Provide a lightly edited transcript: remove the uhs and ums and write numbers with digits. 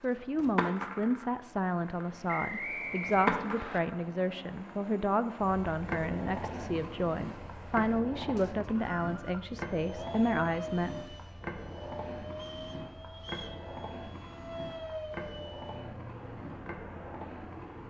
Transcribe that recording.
For a few moments Lynn sat silent on the sod, exhausted with fright and exertion, while her dog fawned on her in an ecstasy of joy. Finally she looked up into Alan's anxious face, and their eyes met.